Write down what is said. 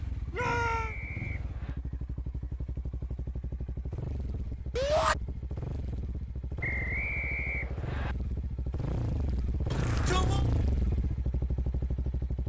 (no speech)